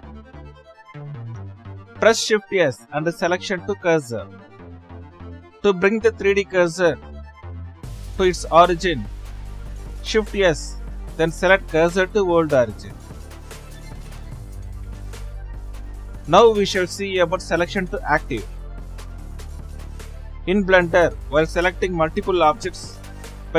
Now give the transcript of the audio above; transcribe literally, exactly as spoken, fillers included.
Press Shift S and the selection to cursor. To bring the three D cursor to its origin, Shift S, then select cursor to world origin. Now we shall see about selection to active. In Blender, while selecting multiple objects by